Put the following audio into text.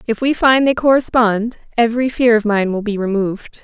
If we find they correspond, every fear of mine will be removed.